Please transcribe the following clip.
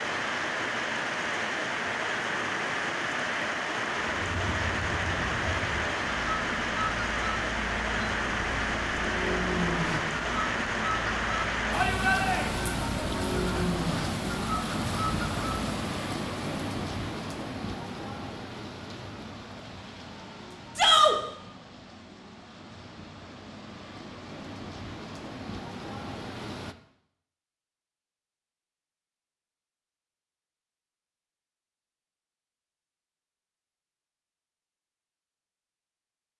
(no speech)